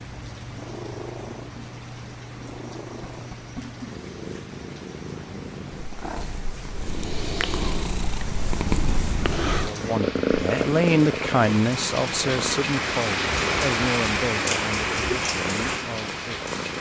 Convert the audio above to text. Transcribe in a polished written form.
Laying the kindness of Sir Sidney Colvin as more and better on the condition of its